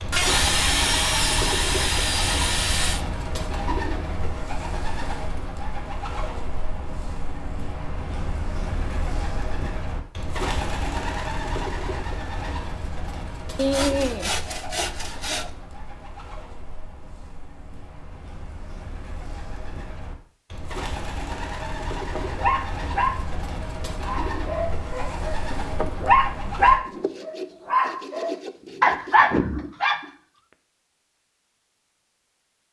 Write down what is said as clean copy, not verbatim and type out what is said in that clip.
(no speech)